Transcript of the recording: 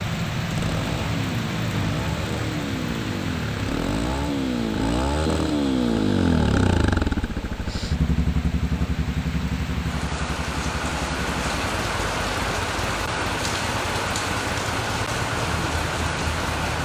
(no speech)